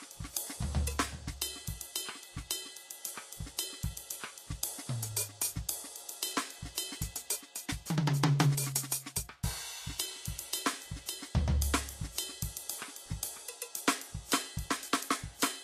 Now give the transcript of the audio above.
(no speech)